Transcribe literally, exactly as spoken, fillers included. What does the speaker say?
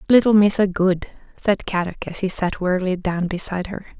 "Little Miss a good," said Kadok as he sat wearily down beside her.